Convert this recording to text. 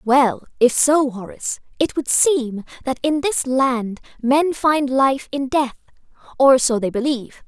Well, if so, Horace, it would seem that in this land men find life in death, or so they believe.